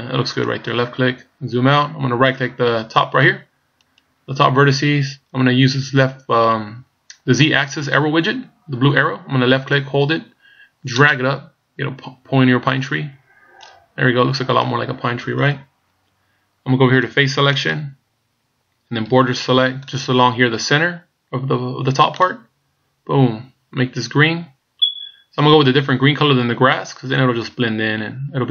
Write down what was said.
It looks good right there. Left click, zoom out. I'm going to right click the top right here, the top vertices. I'm going to use this the Z-axis arrow widget, the blue arrow. I'm going to left click, hold it, drag it up, get a pointer pine tree. There we go. Looks like a lot more like a pine tree, right? I'm going to go over here to face selection, and then border select just along here the center of the top part. Boom. Make this green. So I'm going to go with a different green color than the grass, because then it'll just blend in and it'll be